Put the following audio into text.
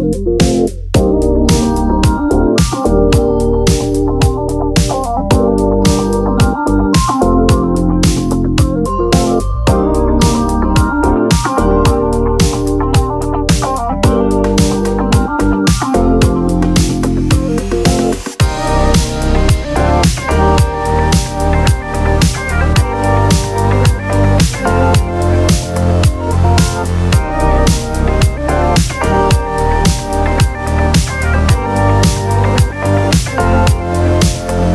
(no speech)